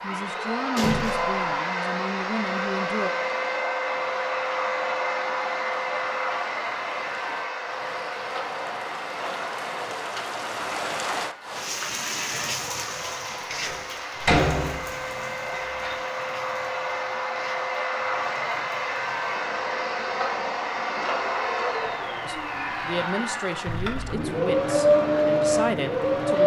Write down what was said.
Mrs. John Winters Brown was among the women who endured. The administration used its wits and decided to